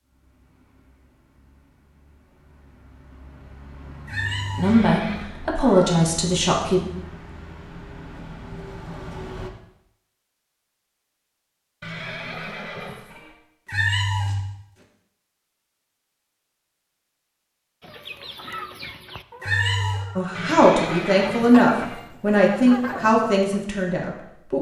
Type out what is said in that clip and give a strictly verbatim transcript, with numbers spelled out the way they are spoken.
Number, apologise to the shopkeeper. Oh, how to be thankful enough when I think how things have turned out.